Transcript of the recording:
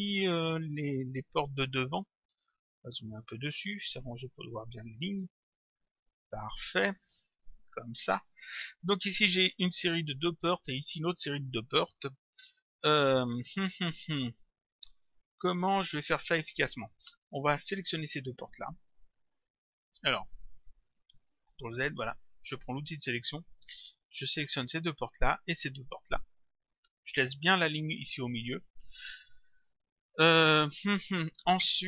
les portes de devant. On va zoomer un peu dessus, s'arranger pour voir bien les lignes. Parfait. Comme ça. Donc ici j'ai une série de 2 portes et ici une autre série de 2 portes. Comment je vais faire ça efficacement? On va sélectionner ces 2 portes là. Alors, CTRL Z, voilà. Je prends l'outil de sélection. Je sélectionne ces 2 portes là et ces 2 portes là. Je laisse bien la ligne ici au milieu. Ensuite,